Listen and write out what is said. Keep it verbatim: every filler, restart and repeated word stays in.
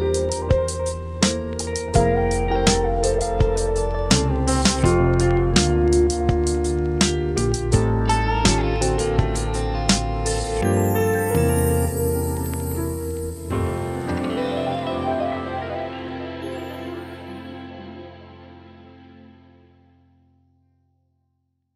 (no speech)